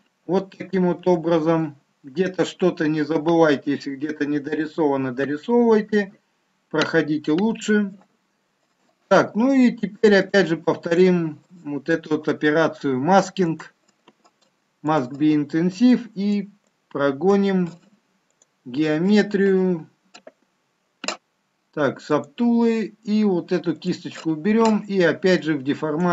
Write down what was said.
Вот таким вот образом. Где-то что-то не забывайте, если где-то не дорисовано, дорисовывайте. Проходите лучше. Так, ну и теперь опять же повторим вот эту вот операцию маскинг. Mask be intensive. И прогоним геометрию. Так, сабтулы. И вот эту кисточку уберем. И опять же в деформацию.